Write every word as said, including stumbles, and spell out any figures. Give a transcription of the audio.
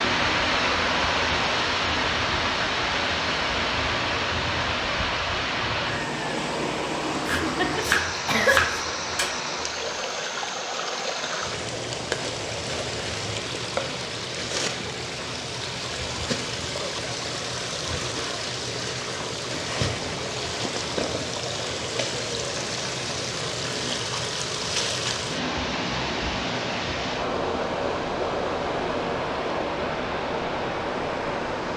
(no speech)